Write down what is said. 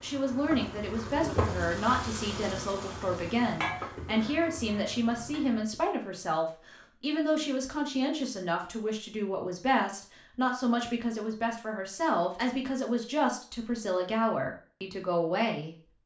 She was learning that it was best for her not to see Denis Oglethorpe again, and here it seemed that she must see him in spite of herself, even though she was conscientious enough to wish to do what was best, not so much because it was best for herself as because it was just to Priscilla Gower. To go away.